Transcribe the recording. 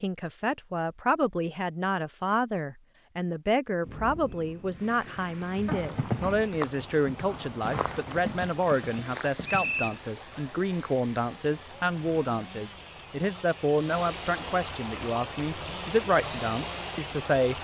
King Cophetua probably had not a father, and the beggar probably was not high-minded. Not only is this true in cultured life, but the Red Men of Oregon have their scalp dances, and green corn dances, and war dances. It is therefore no abstract question that you ask me, is it right to dance? Is to say,